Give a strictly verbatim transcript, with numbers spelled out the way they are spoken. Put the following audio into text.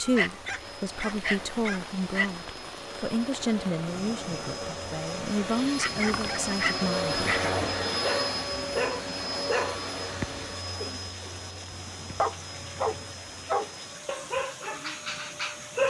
too, was probably tall and broad, for English gentlemen were usually built that way, and Yvonne's over-excited mind.